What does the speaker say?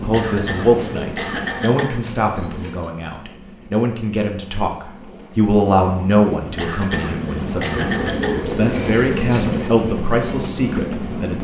Calls this a wolf night. No one can stop him from going out. No one can get him to talk. He will allow no one to accompany him when it suddenly comes. That very chasm held the priceless secret that